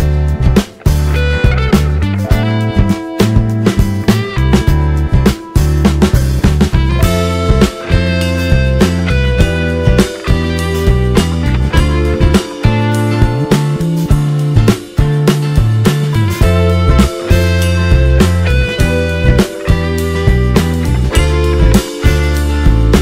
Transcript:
(no speech)